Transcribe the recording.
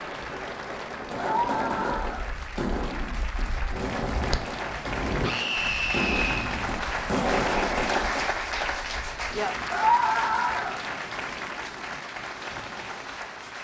Yep.